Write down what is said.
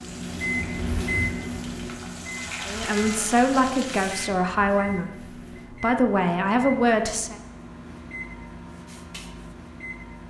I'm so like a ghost or a highwayman. By the way, I have a word to say.